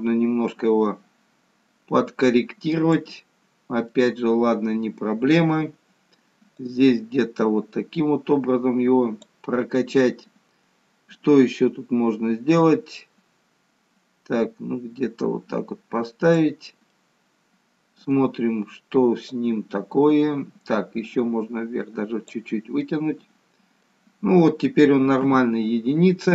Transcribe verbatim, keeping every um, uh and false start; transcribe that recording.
Нужно немножко его подкорректировать. Опять же, ладно, не проблема. Здесь где-то вот таким вот образом его прокачать. Что еще тут можно сделать? Так, ну где-то вот так вот поставить. Смотрим, что с ним такое. Так, еще можно вверх даже чуть-чуть вытянуть. Ну вот теперь он нормальный единица.